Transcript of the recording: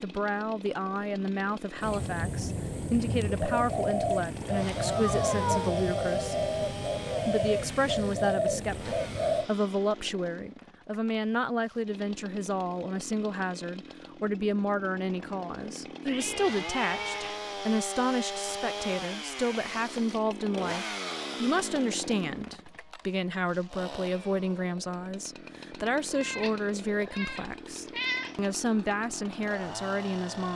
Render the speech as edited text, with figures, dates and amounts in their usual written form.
The brow, the eye, and the mouth of Halifax indicated a powerful intellect and an exquisite sense of the ludicrous. But the expression was that of a skeptic, of a voluptuary, of a man not likely to venture his all on a single hazard, or to be a martyr in any cause. He was still detached, an astonished spectator, still but half involved in life. "You must understand," began Howard abruptly, avoiding Graham's eyes, "that our social order is very complex, of some vast inheritance already in his mind.